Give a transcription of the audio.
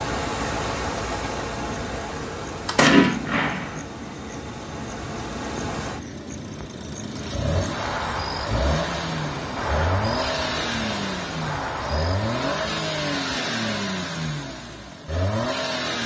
(no speech)